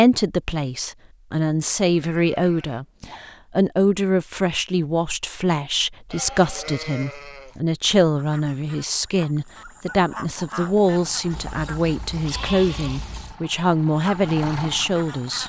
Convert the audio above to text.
entered the place an unsavoury odour. An odour of freshly washed flesh disgusted him, and a chill ran over his skin. The dampness of the walls seemed to add weight to his clothing, which hung more heavily on his shoulders.